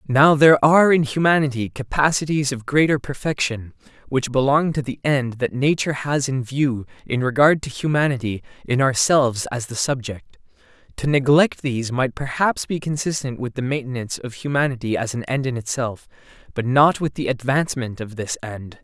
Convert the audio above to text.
Now there are in humanity capacities of greater perfection, which belong to the end that nature has in view in regard to humanity in ourselves as the subject. To neglect these might perhaps be consistent with the maintenance of humanity as an end in itself, but not with the advancement of this end.